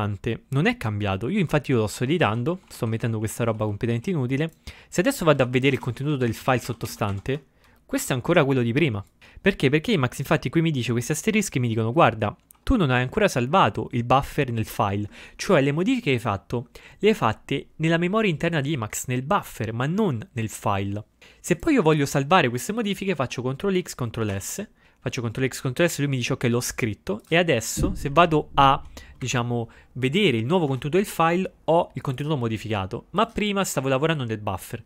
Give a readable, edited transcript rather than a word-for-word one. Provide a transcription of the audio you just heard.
non è cambiato. Io infatti lo sto editando, sto mettendo questa roba completamente inutile. Se adesso vado a vedere il contenuto del file sottostante, questo è ancora quello di prima. Perché? Perché Emacs infatti qui mi dice, questi asterischi mi dicono guarda, tu non hai ancora salvato il buffer nel file, cioè le modifiche che hai fatto le hai fatte nella memoria interna di Emacs, nel buffer, ma non nel file. Se poi io voglio salvare queste modifiche faccio CTRL-X, CTRL-S, faccio CTRL-X, CTRL-S, lui mi dice ok, l'ho scritto, e adesso se vado a, diciamo, vedere il nuovo contenuto del file ho il contenuto modificato, ma prima stavo lavorando nel buffer.